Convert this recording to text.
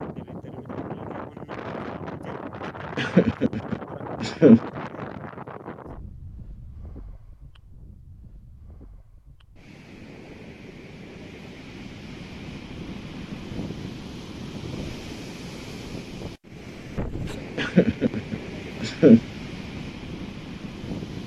(no speech)